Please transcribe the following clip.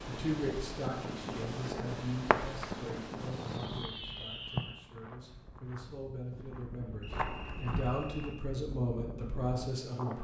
The two great Scottish guilds have deemed it necessary to open our doors back to their service for the sole benefit of their members, and down to the present moment the process of